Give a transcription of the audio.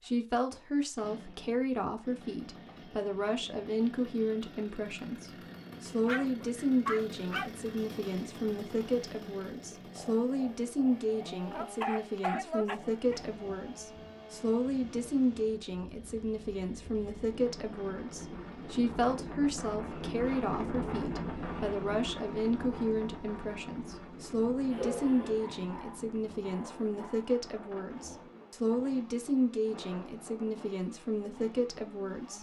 She felt herself carried off her feet by the rush of incoherent impressions, slowly disengaging its significance from the thicket of words. Slowly disengaging its significance from the thicket of words. Slowly disengaging its significance from the thicket of words. She felt herself carried off her feet by the rush of incoherent impressions, slowly disengaging its significance from the thicket of words. Slowly disengaging its significance from the thicket of words.